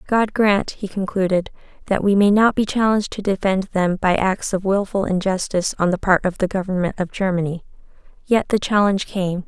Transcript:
God grant, he concluded, that we may not be challenged to defend them by acts of willful injustice on the part of the government of Germany. Yet the challenge came.